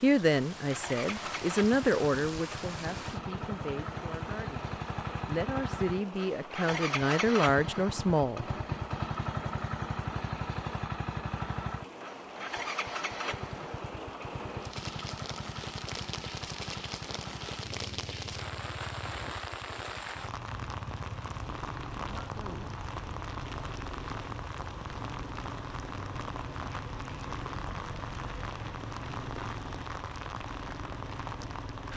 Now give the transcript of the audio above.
"Here, then," I said, "is another order which will have to be conveyed to our guardian. Let our city be accounted neither large nor small.